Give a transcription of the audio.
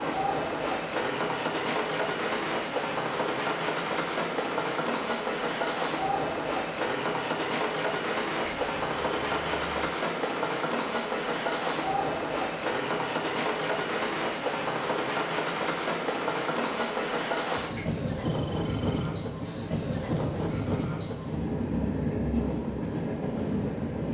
(no speech)